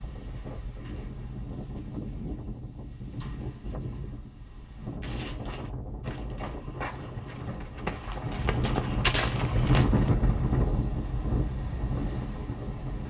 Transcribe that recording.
(no speech)